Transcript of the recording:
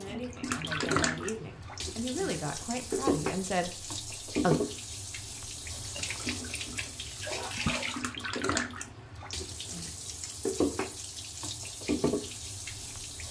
anything until that evening. And he really got quite crabby and said, oh.